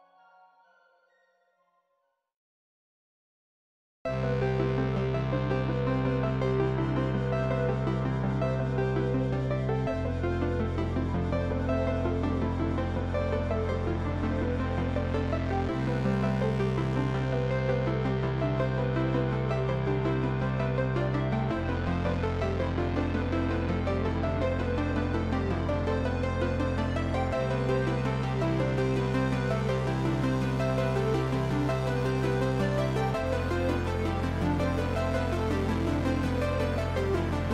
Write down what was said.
(no speech)